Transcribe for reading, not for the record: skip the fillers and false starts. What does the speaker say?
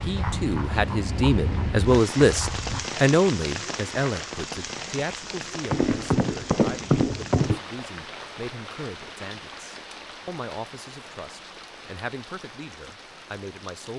He too had his demon, as well as Liszt, and only, as Ellen puts it, theatrical feel and spirit driving him to the reason made him curb its antics. All my offices of trust, and having perfect leisure, I made it my sole